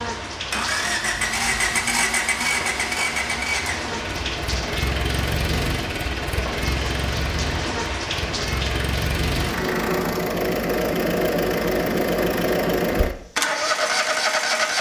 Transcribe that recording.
(no speech)